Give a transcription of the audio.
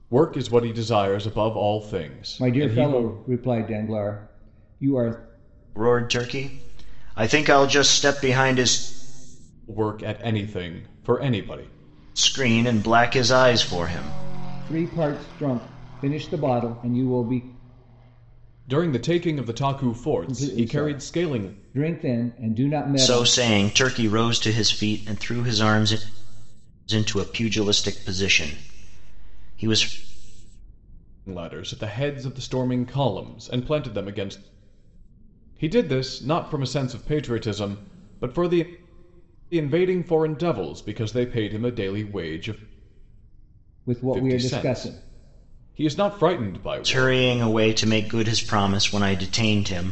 Work is what he desires above all things. My dear fellow, replied Danglars, you are... roared Turkey. I think I'll just step behind his... work at anything, for anybody. Screen and black his eyes for him. 3 parts drunk. Finish the bottle, and you will be... During the taking of the Taku forts, he carried scaling... Drink then, and do not meddle. So saying, Turkey rose to his feet and threw his arms into a pugilistic position. He was... ladders at the heads of the storming columns, and planted them against... He did this, not from a sense of patriotism, but for the invading foreign devils, because they paid him a daily wage of... with what we are discussing. He is not frightened by war. Hurrying away to make good his promise when I detained him.